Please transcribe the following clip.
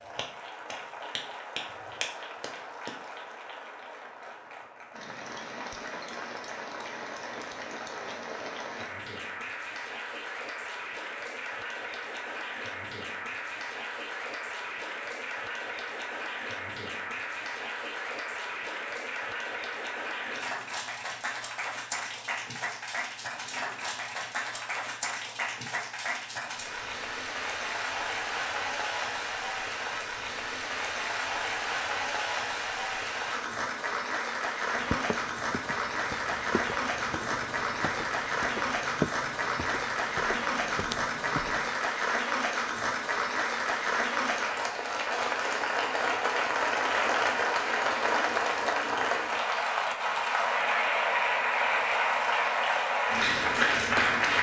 (no speech)